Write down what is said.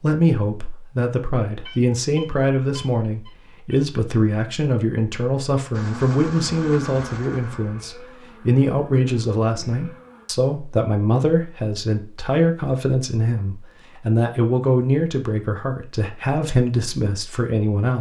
Let me hope that the insane pride of this morning, is but the reaction of your internal suffering from witnessing the results of your influence in the outrages of last night, so that my mother has entire confidence in him, and that it will go near to break her heart to have him dismissed for anyone else.